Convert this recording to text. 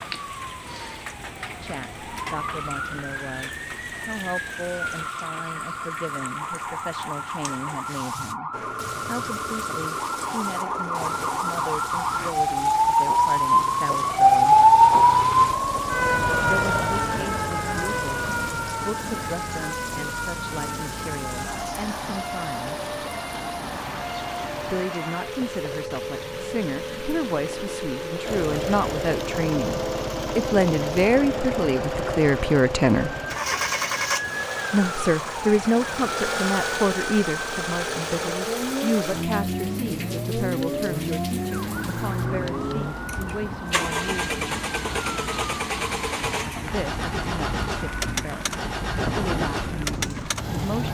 Chat. Dr. Martineau was. How helpful and fine and forgiving his professional training had made him. How completely he had ignored the smothered instabilities of their parting at Salisbury. There was his taste with music, books of reference and such-like material, and some time. Billy did not consider herself much of a singer, but her voice was sweet and true and not without training. It blended very prettily with the clear, pure tenor. No, sir, there is no comfort from that quarter either, said Martin bitterly. You but cast your seeds, with the terrible terms you are teaching, upon the barren sea, and waste them on you. This was enough to fit the barrel. Billy laughed and motioned